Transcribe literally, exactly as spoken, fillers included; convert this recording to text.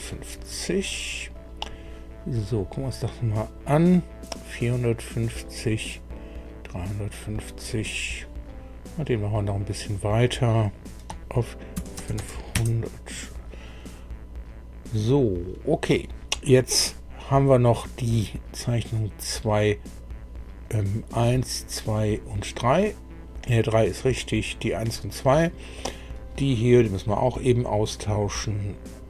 vierhundertfünfzig. So, gucken wir uns das mal an. vierhundertfünfzig, dreihundertfünfzig. Den machen wir noch ein bisschen weiter auf fünfhundert. So, okay. Jetzt haben wir noch die Zeichnung zwei, ähm, eins, zwei und drei. Ja, drei ist richtig, die eins und zwei. Die hier, die müssen wir auch eben austauschen.